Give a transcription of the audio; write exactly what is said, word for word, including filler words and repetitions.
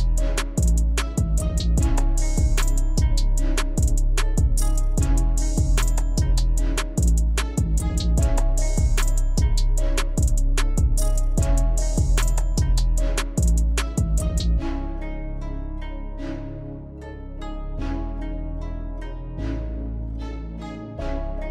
(no speech)